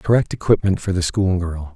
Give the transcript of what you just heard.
Correct equipment for the schoolgirl.